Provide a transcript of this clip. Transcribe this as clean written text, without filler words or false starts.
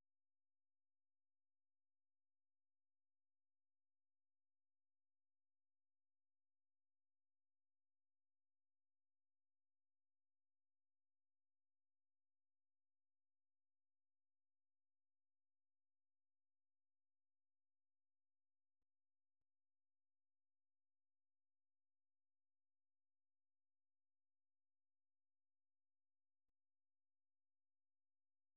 (no speech)